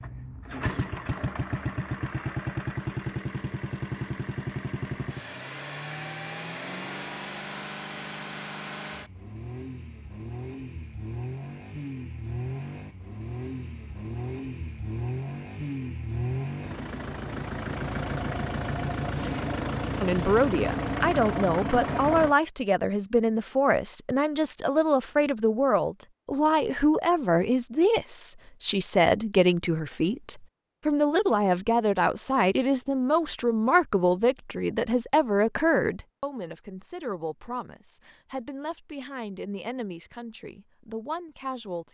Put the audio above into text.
In Barodia? I don't know, but all our life together has been in the forest, and I'm just a little afraid of the world. Why, whoever is this? She said, getting to her feet. From the little I have gathered outside, it is the most remarkable victory that has ever occurred. A omen of considerable promise had been left behind in the enemy's country, the one casualty